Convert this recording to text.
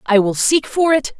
I will seek for it